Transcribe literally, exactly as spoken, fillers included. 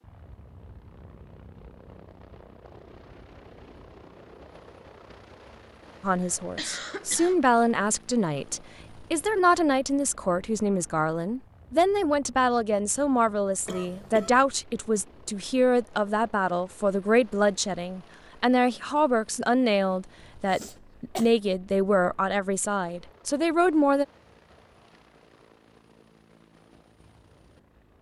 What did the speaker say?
On his horse. Soon Balin asked a knight, "Is there not a knight in this court whose name is Garlon?" Then they went to battle again so marvelously that doubt it was to hear of that battle for the great bloodshedding, and their hauberks unnailed, that naked they were on every side. So they rode more than